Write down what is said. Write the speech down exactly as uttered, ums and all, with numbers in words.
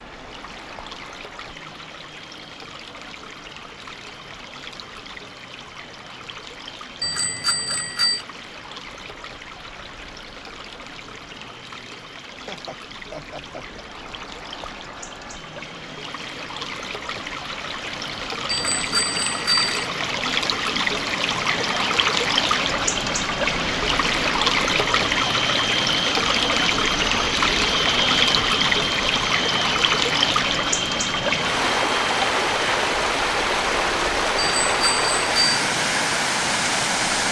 (no speech)